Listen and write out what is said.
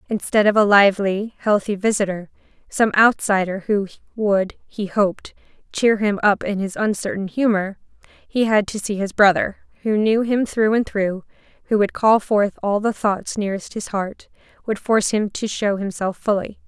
instead of a lively, healthy visitor, some outsider who would, he hoped, cheer him up in his uncertain humor, he had to see his brother, who knew him through and through, who would call forth all the thoughts nearest his heart, would force him to show himself fully.